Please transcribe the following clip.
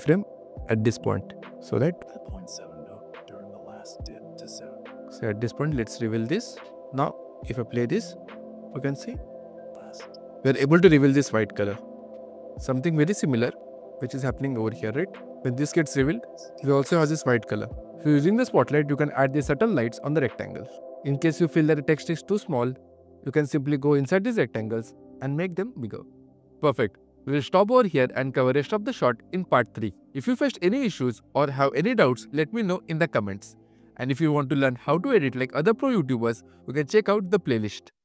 frame at this point, so that at 0.7 note during the last dip to sound. So at this point, let's reveal this. Now, if I play this, you can see we are able to reveal this white color. Something very similar, which is happening over here, right? When this gets revealed, we also have this white color. So using the spotlight, you can add the subtle lights on the rectangle. In case you feel that the text is too small, you can simply go inside these rectangles and make them bigger. Perfect. We will stop over here and cover rest of the shot in part 3. If you faced any issues or have any doubts, let me know in the comments. And if you want to learn how to edit like other pro YouTubers, you can check out the playlist.